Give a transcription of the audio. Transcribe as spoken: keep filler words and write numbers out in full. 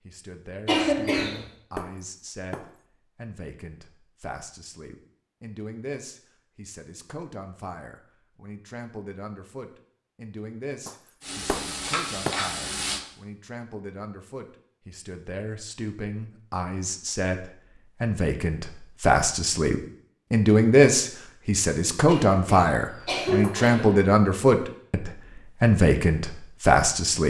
He stood there, sleeping, eyes set and vacant, fast asleep. In doing this, he set his coat on fire when he trampled it underfoot. In doing this, he set his coat on fire when he trampled it underfoot. He stood there, stooping, eyes set and vacant, fast asleep. In doing this, he set his coat on fire when he trampled it underfoot and vacant, fast asleep.